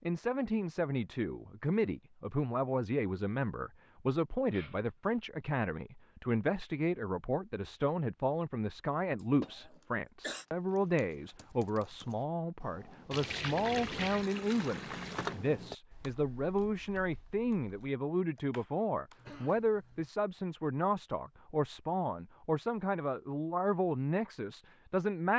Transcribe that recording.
In 1772, a committee, of whom Lavoisier was a member, was appointed by the French Academy to investigate a report that a stone had fallen from the sky at Luce, France, several days over a small part of a small town in England. This is the revolutionary thing that we have alluded to before. Whether the substance were nostoc, or spawn, or some kind of a larval nexus, doesn't matter.